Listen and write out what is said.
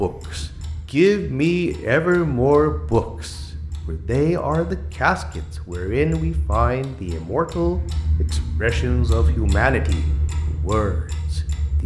Books, give me ever more books, for they are the caskets wherein we find the immortal expressions of humanity, words,